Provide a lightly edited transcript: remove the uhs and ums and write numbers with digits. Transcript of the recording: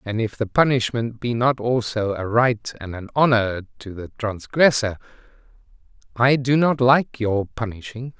And if the punishment be not also a right and an honor to the transgressor, I do not like your punishing.